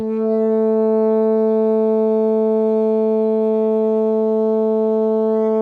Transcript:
(no speech)